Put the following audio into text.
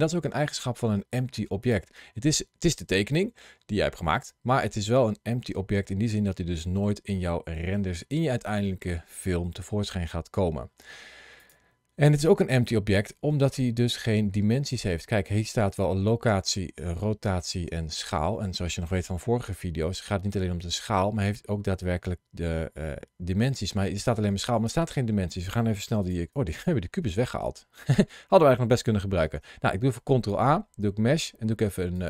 Dat is ook een eigenschap van een empty object. Het is de tekening die jij hebt gemaakt, maar het is wel een empty object in die zin dat hij dus nooit in jouw renders, in je uiteindelijke film tevoorschijn gaat komen. En het is ook een empty object omdat hij dus geen dimensies heeft. Kijk, hier staat wel een locatie, rotatie en schaal. En zoals je nog weet van vorige video's, gaat het niet alleen om de schaal, maar heeft ook daadwerkelijk de dimensies. Maar er staat alleen maar schaal, maar er staat geen dimensies. We gaan even snel die hebben de kubus weggehaald. Hadden we eigenlijk nog best kunnen gebruiken. Nou, ik doe even Ctrl-A, doe ik Mesh en doe ik even